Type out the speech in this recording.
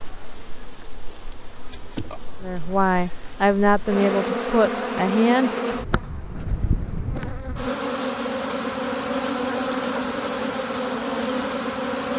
Why? I've not been able to put a hand.